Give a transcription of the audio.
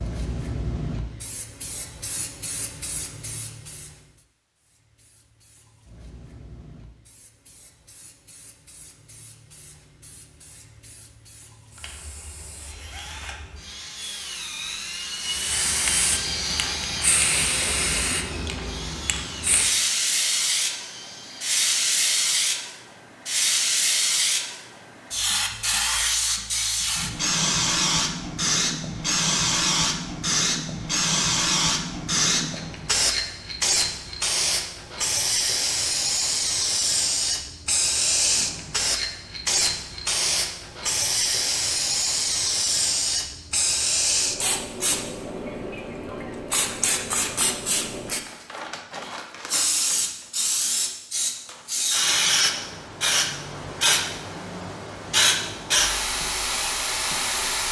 (no speech)